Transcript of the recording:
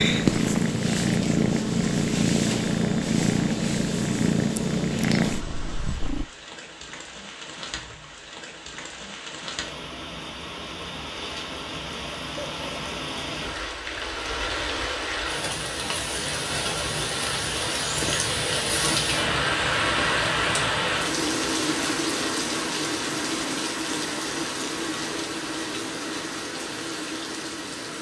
(no speech)